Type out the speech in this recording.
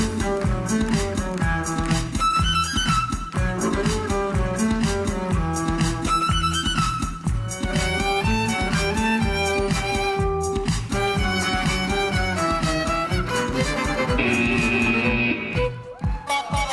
(no speech)